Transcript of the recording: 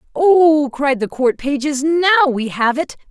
"Oh," cried the court pages, "now we have it!